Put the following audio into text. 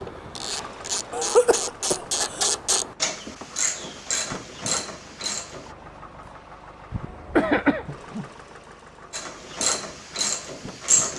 (no speech)